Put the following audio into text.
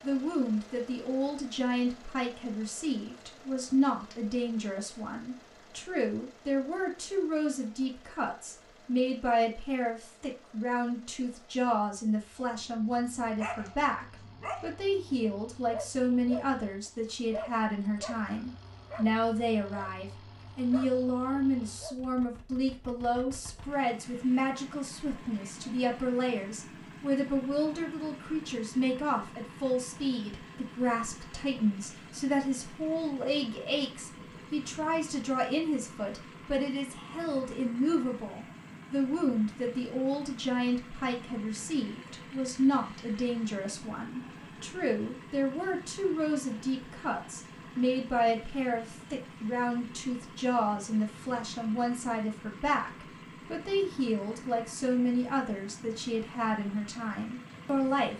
The wound that the old giant pike had received was not a dangerous one. True, there were 2 rows of deep cuts, made by a pair of thick, round-toothed jaws in the flesh on one side of her back, but they healed like so many others that she had had in her time. Now they arrive, and the alarm and swarm of bleak below spreads with magical swiftness to the upper layers, where the bewildered little creatures make off at full speed. The grasp tightens so that his whole leg aches. He tries to draw in his foot, but it is held immovable. The wound that the old giant pike had received was not a dangerous one. True, there were 2 rows of deep cuts, made by a pair of thick, round-toothed jaws in the flesh on one side of her back, but they healed like so many others that she had had in her time. For life